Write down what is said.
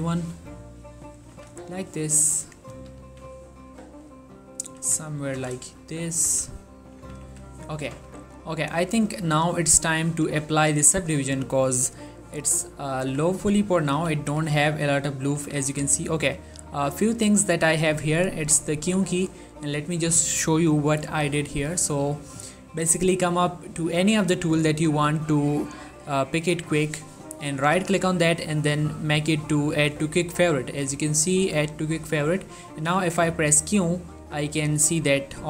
one like this, somewhere like this. Okay, I think now it's time to apply the subdivision because it's low fully for now. It don't have a lot of blue as you can see. Okay, a few things that I have here, it's the Q key, and let me just show you what I did here. So basically come up to any of the tool that you want to pick it quick and right click on that and then make it to add to quick favorite. As you can see, add to quick favorite, and now if I press Q, I can see that